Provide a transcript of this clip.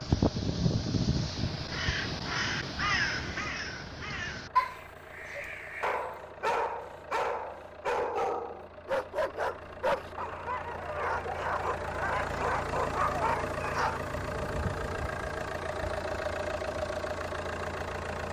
(no speech)